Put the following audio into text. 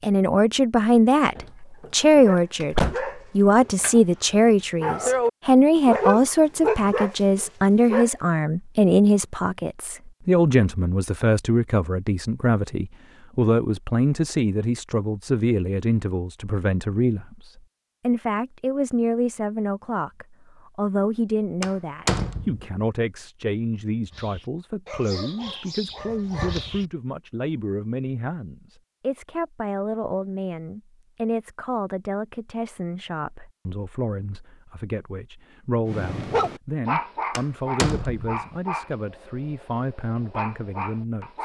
and an orchard behind that. Cherry orchard. You ought to see the cherry trees. Henry had all sorts of packages under his arm and in his pockets. The old gentleman was the first to recover a decent gravity, although it was plain to see that he struggled severely at intervals to prevent a relapse. In fact, it was nearly 7 o'clock, although he didn't know that. You cannot exchange these trifles for clothes, because clothes are the fruit of much labor of many hands. It's kept by a little old man, and it's called a delicatessen shop. Or florins, I forget which, rolled out. Then, unfolding the papers, I discovered 3 5-pound Bank of England notes.